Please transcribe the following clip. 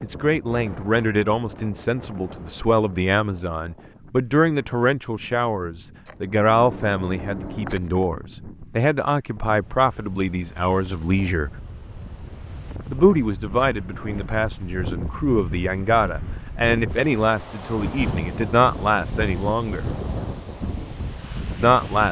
Its great length rendered it almost insensible to the swell of the Amazon, but during the torrential showers, the Garral family had to keep indoors. They had to occupy profitably these hours of leisure. The booty was divided between the passengers and crew of the Jangada, and if any lasted till the evening, it did not last any longer.